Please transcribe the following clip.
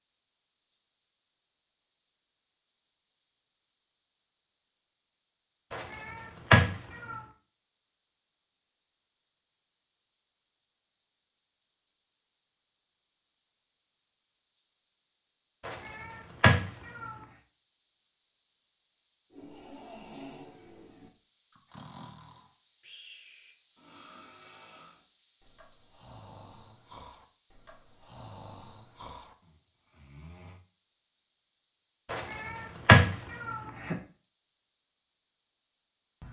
(no speech)